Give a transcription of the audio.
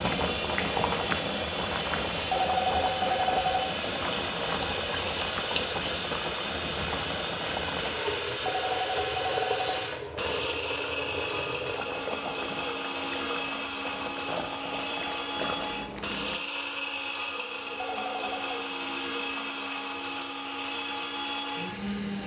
(no speech)